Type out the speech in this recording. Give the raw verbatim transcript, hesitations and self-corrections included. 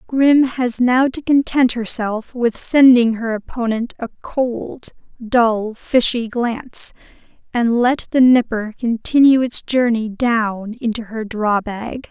Grim has now to content herself with sending her opponent a cold, dull, fishy glance, and let the nipper continue its journey down into her draw bag.